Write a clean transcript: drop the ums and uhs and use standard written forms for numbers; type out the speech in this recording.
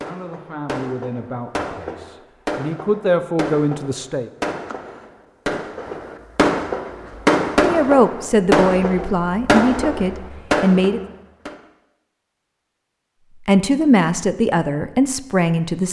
None of the family were then about the place, and he could therefore go into the stable. "Give me a rope," said the boy in reply, and he took it and made it and to the mast at the other, and sprang into the